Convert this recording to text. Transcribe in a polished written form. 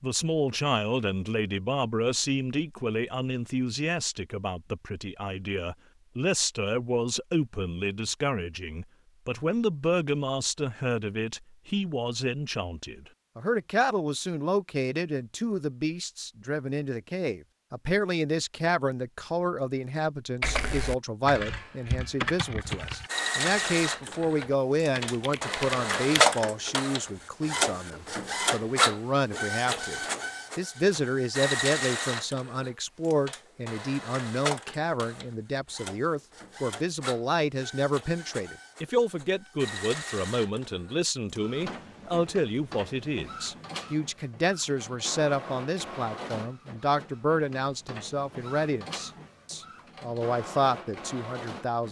The small child and Lady Barbara seemed equally unenthusiastic about the pretty idea. Leicester was openly discouraging, but when the burgomaster heard of it, he was enchanted. A herd of cattle was soon located and 2 of the beasts driven into the cave. Apparently in this cavern, the color of the inhabitants is ultraviolet and hence invisible to us. In that case, before we go in, we want to put on baseball shoes with cleats on them so that we can run if we have to. This visitor is evidently from some unexplored and indeed unknown cavern in the depths of the earth where visible light has never penetrated. If you'll forget Goodwood for a moment and listen to me, I'll tell you what it is. Huge condensers were set up on this platform, and Dr. Bird announced himself in readiness. Although I thought that 200,000